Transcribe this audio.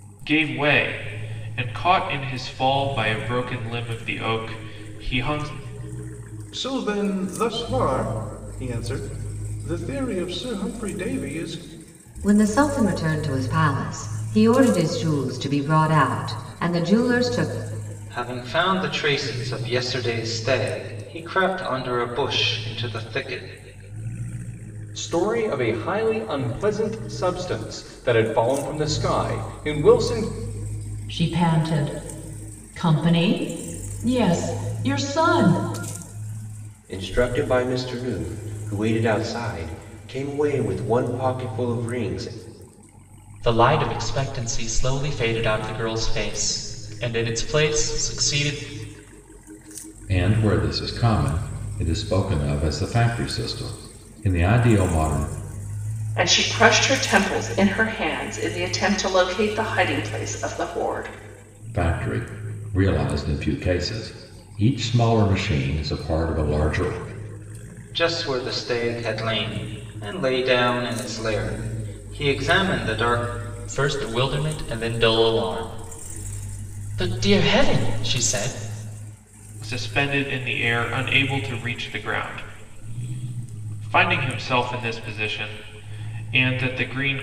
gave way, and caught in his fall by a broken limb of the oak, he hung. "So then, thus far," he answered, "the theory of Sir Humphrey Davy is..." When the Sultan returned to his palace, he ordered his jewels to be brought out, and the jewelers took them. Having found the traces of yesterday's stag, he crept under a bush into the thicket. Story of a highly unpleasant substance that had fallen from the sky in Wilson... She panted. "Company?" "Yes, your son." Instructed by Mr. Newt, who waited outside, came away with one pocketful of rings. The light of expectancy slowly faded out of the girl's face, and in its place succeeded... And where this is common, it is spoken of as the factory system. In the ideal modern... And she crushed her temples in her hands in the attempt to locate the hiding place of the horde. Factory, realized in a few cases. Each smaller machine is a part of a larger... Just where the stag had lain, and lay down in its lair, he examined the dark... First bewilderment and then dull alarm. "But dear heaven," she said, suspended in the air, unable to reach the ground. Finding himself in this position, and that the green